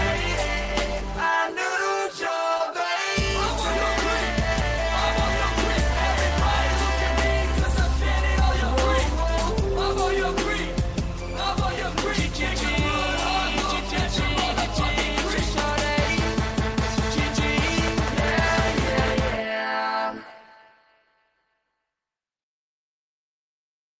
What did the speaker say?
(no speech)